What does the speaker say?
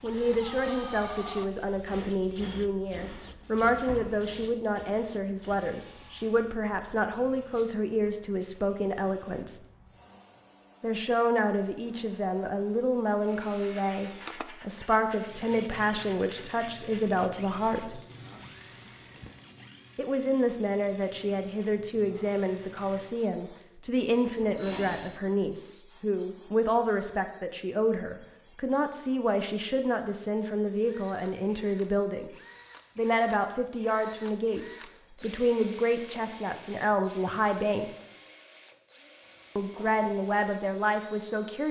When he had assured himself that she was unaccompanied, he drew near, remarking that though she would not answer his letters, she would perhaps not wholly close her ears to his spoken eloquence. There shone out of each of them a little melancholy ray, a spark of timid passion which touched Isabel to the heart. It was in this manner that she had hitherto examined the Colosseum, to the infinite regret of her niece, who, with all the respect that she owed her, could not see why she should not descend from the vehicle and enter the building. They met about 50 yards from the gates, between the great chestnuts and elms and the high bank. The thread in the web of their life was so curious